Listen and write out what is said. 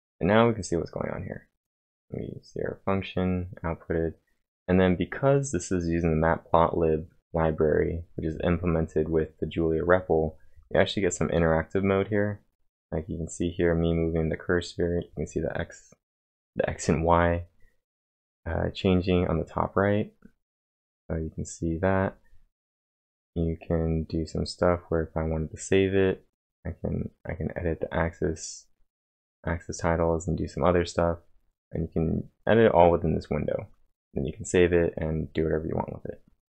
And now we can see what's going on here. We see our function outputted. And then because this is using the matplotlib library, which is implemented with the Julia REPL, you actually get some interactive mode here. Like you can see here, me moving the cursor. You can see the X and Y changing on the top right. So you can see that. You can do some stuff where if I wanted to save it, I can edit the axis titles and do some other stuff. And you can edit it all within this window. Then you can save it and do whatever you want with it.